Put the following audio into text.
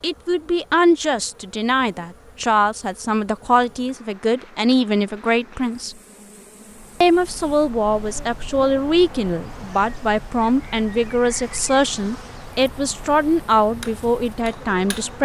It would be unjust to deny that Charles had some of the qualities of a good and even of a great prince. The flame of civil war was actually rekindled, but by prompt and vigorous exertion, it was trodden out before it had time to spread.